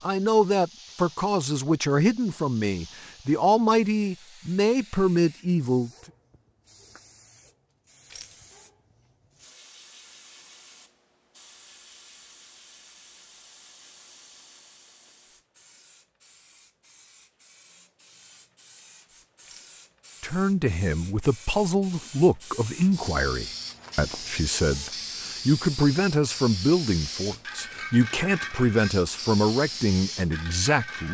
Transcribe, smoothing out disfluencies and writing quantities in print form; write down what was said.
I know that, for causes which are hidden from me, the Almighty may permit evil to... Turned to him with a puzzled look of inquiry. She said, "You could prevent us from building forts. You can't prevent us from erecting an exact